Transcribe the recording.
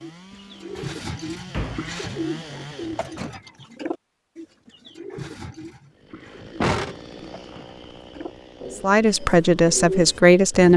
Slide is prejudice of his greatest enemy.